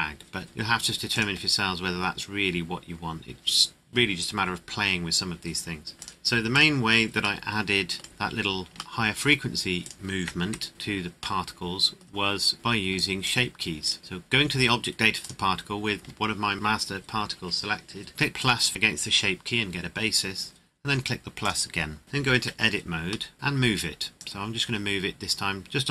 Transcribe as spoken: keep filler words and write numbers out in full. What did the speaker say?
but you'll have to determine for yourselves whether that's really what you want. It's really just a matter of playing with some of these things. So the main way that I added that little higher frequency movement to the particles was by using shape keys. So going to the object data for the particle with one of my master particles selected, click plus against the shape key and get a basis, and then click the plus again. Then go into edit mode and move it. So I'm just going to move it this time just